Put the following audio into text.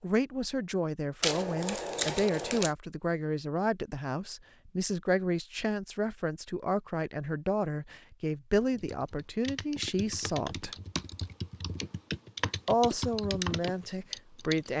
Great was her joy, therefore, when, a day or two after the Greggorys arrived at the house, Mrs. Greggory's chance reference to Arkwright and her daughter gave Billy the opportunity she sought. "All so romantic," breathed